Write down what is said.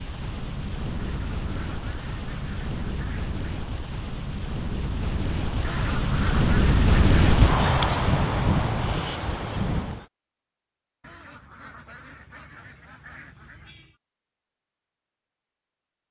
(no speech)